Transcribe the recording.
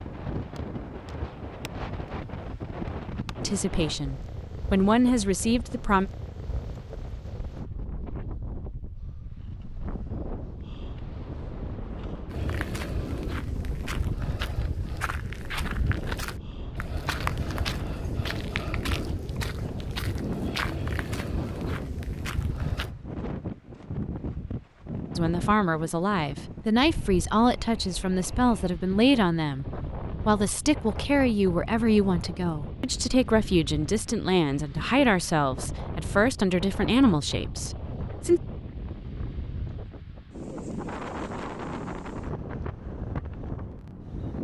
Anticipation. When one has received the prompt. When the farmer was alive. The knife frees all it touches from the spells that have been laid on them, while the stick will carry you wherever you want to go. We managed to take refuge in distant lands and to hide ourselves, at first under different animal shapes.